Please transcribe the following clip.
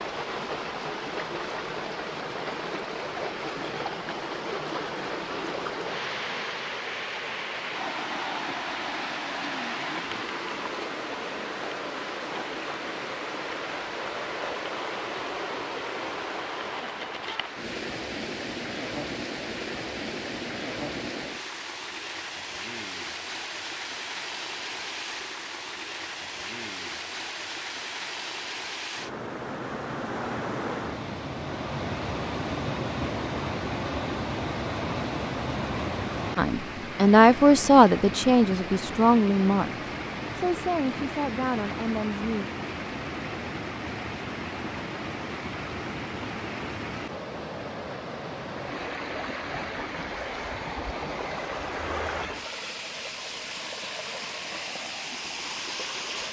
And I foresaw that the changes would be strongly marked. So saying, she sat down on M.M.'s knee.